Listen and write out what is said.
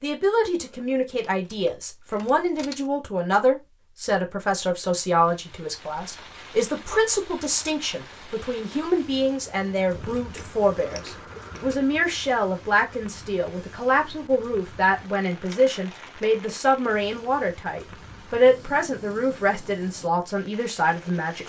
The ability to communicate ideas from one individual to another, said a professor of sociology to his class, is the principal distinction between human beings and their brute forebears. It was a mere shell of blackened steel with a collapsible roof that, when in position, made the submarine watertight, but at present the roof rested in slots on either side of the magic